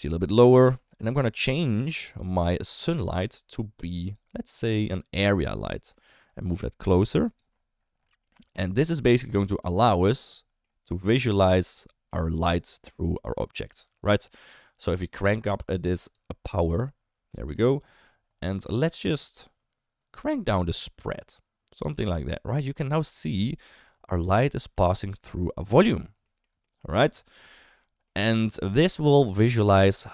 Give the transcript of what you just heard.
See, a little bit lower. And I'm going to change my sunlight to be, let's say, an area light. And move that closer. And this is basically going to allow us to visualize our light through our object, right? So if we crank up this power, there we go. And let's just crank down the spread, something like that, right? You can now see our light is passing through a volume, all right? And this will visualize